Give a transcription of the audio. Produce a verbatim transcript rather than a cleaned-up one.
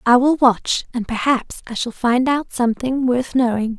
I will watch, and perhaps I shall find out something worth knowing.